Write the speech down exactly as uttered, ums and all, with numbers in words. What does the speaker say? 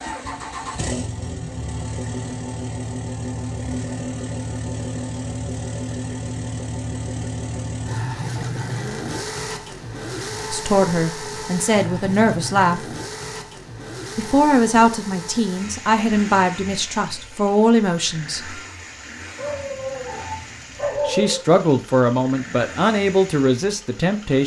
Toward her, and said with a nervous laugh, "Before I was out of my teens, I had imbibed a mistrust for all emotions." She struggled for a moment, but unable to resist the temptation